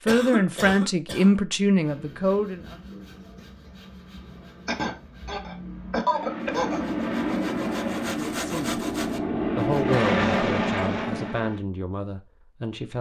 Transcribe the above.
Further and frantic importuning of the code and the whole world, my dear child, has abandoned your mother, and she felt